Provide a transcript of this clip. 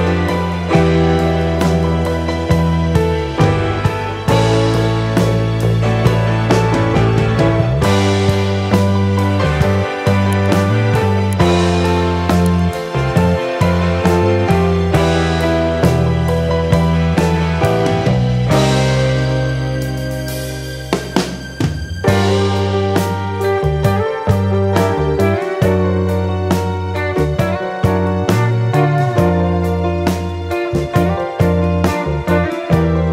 (no speech)